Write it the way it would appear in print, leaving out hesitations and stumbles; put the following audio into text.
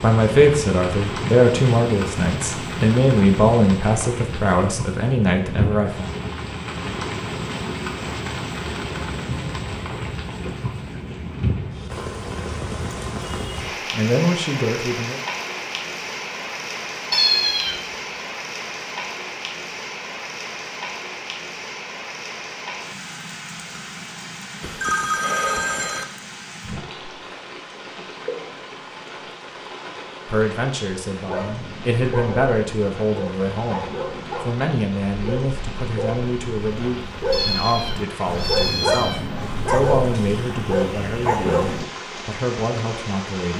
"By my faith," said Arthur, "there are 2 marvellous knights, and namely Balin passeth the prowess of any knight ever I found." And then when she goes with me, "Peradventure," said Balin, "it had been better to have holden you at home, for many a man meaneth to put his enemy to a rebuke, and oft it falleth to himself." So Balin made her to go by her will, but her blood helped not the lady.